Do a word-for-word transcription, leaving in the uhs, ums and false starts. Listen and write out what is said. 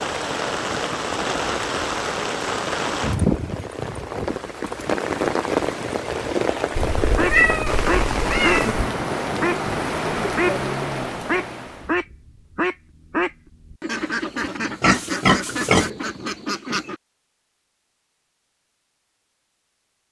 (no speech)